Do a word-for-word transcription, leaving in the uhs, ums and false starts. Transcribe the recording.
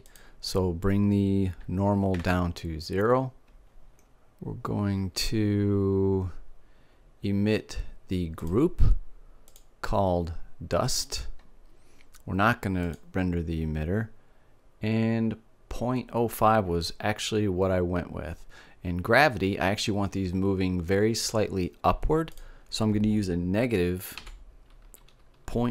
So bring the normal down to zero. We're going to emit the group called dust. We're not going to render the emitter. And zero point zero five was actually what I went with. In gravity, I actually want these moving very slightly upward. So I'm going to use a negative zero point